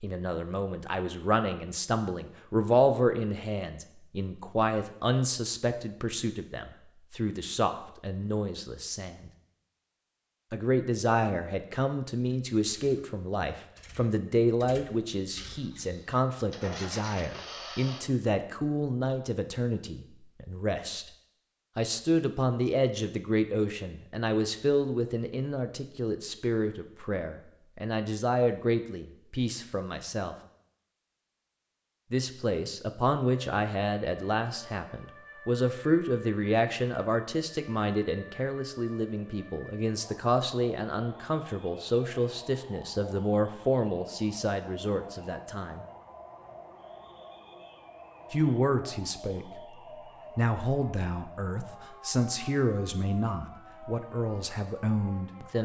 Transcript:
In another moment I was running and stumbling, revolver in hand, in quiet, unsuspected pursuit of them, through the soft and noiseless sand. A great desire had come to me to escape from life, from the daylight which is heat and conflict and desire, into that cool night of eternity and rest. I stood upon the edge of the great ocean, and I was filled with an inarticulate spirit of prayer, and I desired greatly peace from myself. This place, upon which I had at last happened, was a fruit of the reaction of artistic-minded and carelessly living people against the costly and uncomfortable social stiffness of the more formal seaside resorts of that time. Few words he spake. Now hold thou, earth, since heroes may not what earls have owned them